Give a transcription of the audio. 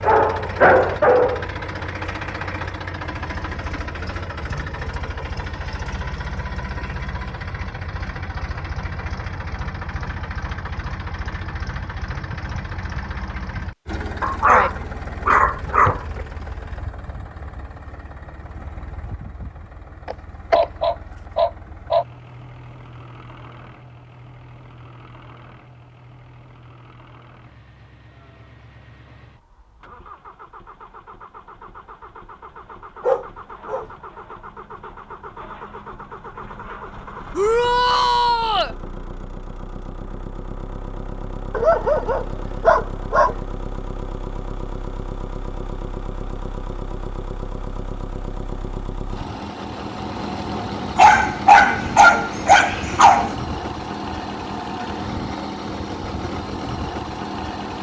(no speech)